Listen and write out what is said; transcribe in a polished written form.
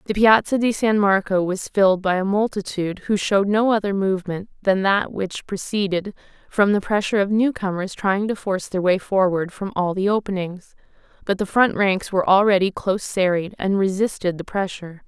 The Piazza di San Marco was filled by a multitude who showed no other movement than that which proceeded from the pressure of newcomers trying to force their way forward from all the openings. But the front ranks were already close serried and resisted the pressure.